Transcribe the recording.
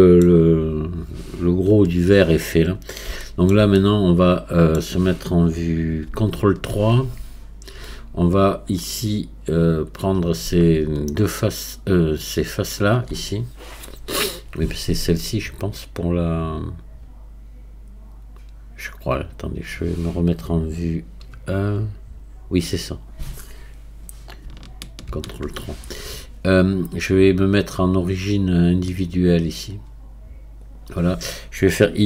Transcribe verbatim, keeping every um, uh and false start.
Le, le gros du vert est fait là. Donc là maintenant on va euh, se mettre en vue contrôle trois. On va ici euh, prendre ces deux faces, euh, ces faces là ici. Oui, c'est celle-ci je pense pour la. Je crois. Là. Attendez, je vais me remettre en vue un. Oui, c'est ça. contrôle trois. Euh, je vais me mettre en origine individuelle ici. Voilà, je vais faire